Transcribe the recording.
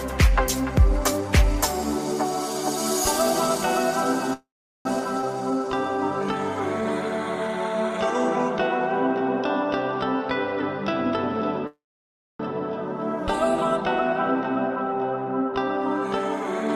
(no speech)